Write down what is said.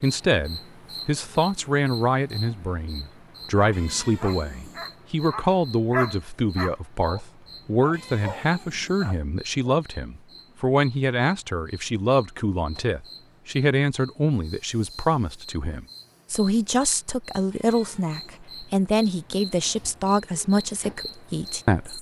Instead, his thoughts ran riot in his brain, driving sleep away. He recalled the words of Thuvia of Parth, words that had half assured him that she loved him. For when he had asked her if she loved Kulan Tith, she had answered only that she was promised to him. So he just took a little snack, and then he gave the ship's dog as much as it could eat. That